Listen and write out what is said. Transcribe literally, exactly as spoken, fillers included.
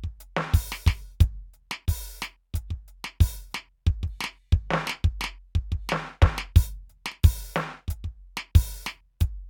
(no speech)